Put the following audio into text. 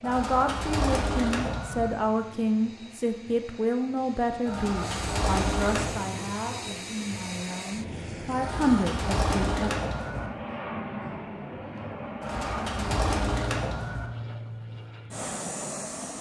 Now God be with him, said our King, sith it will no better be. I trust I have within my realm 500 of people.